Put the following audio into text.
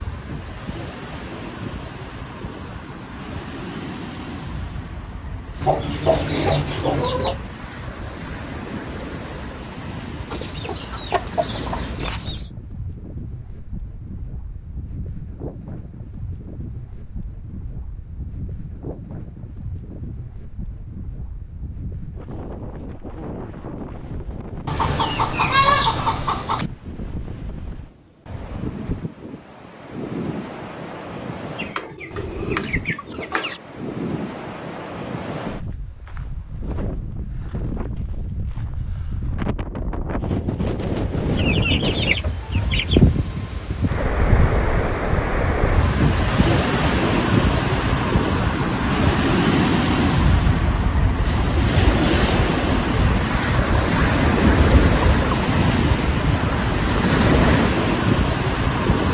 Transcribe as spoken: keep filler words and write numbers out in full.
(no speech)